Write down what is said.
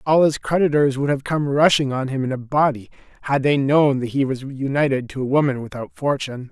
All his creditors would have come rushing on him in a body, had they known that he was united to a woman without fortune.